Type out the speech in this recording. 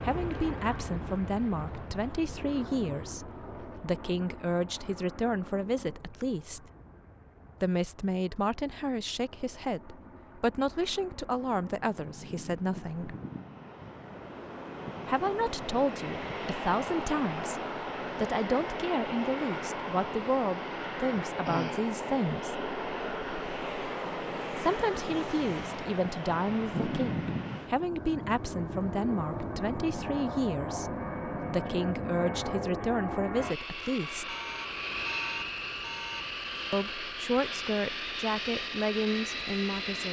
having been absent from Denmark 23 years, the king urged his return for a visit at least. The mist made Martin Harris shake his head, but not wishing to alarm the others, he said nothing. "Have I not told you 1,000 times that I don't care in the least what the world thinks about these things?" Sometimes he refused even to dine with the king, having been absent from Denmark 23 years. The king urged his return for a visit at least. Short skirt, jacket, leggings, and moccasins.